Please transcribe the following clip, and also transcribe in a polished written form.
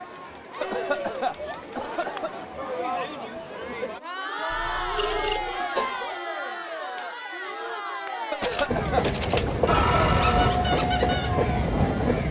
(no speech)